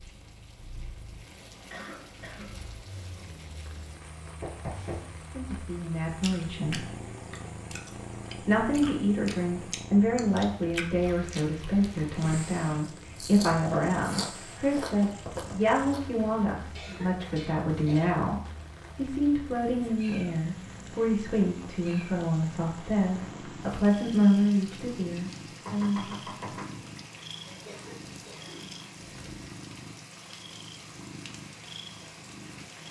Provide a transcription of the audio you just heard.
In admiration. Nothing to eat or drink, and very likely a day or so to spend here till I'm found, if I ever am. Chris said, "Yeah, if you wanna," much as that would do now. He seemed floating in the air, for he swayed to and fro on the soft bed. A pleasant murmur reached his ear, and